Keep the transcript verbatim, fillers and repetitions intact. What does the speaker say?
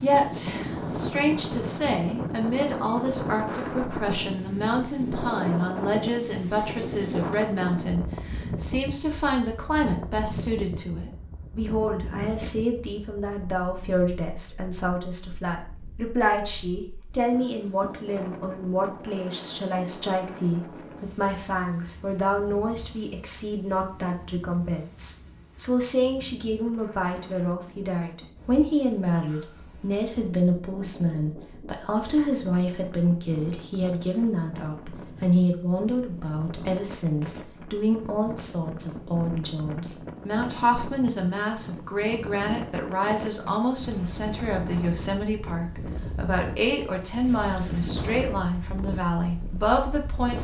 Yet, strange to say, amid all this Arctic repression the mountain pine on ledges and buttresses of Red Mountain seems to find the climate best suited to it. Behold, I have saved thee from that thou fearedest and soughtest to fly. Replied she, Tell me in what limb or in what place shall I strike thee with my fangs, for thou knowest we exceed not that recompense. So saying, she gave him a bite whereof he died. When he had married, Ned had been a postman, but after his wife had been killed he had given that up, and he had wandered about ever since, doing all sorts of odd jobs. Mount Hoffman is a mass of gray granite that rises almost in the center of the Yosemite Park, about eight or ten miles in a straight line from the valley. Above the point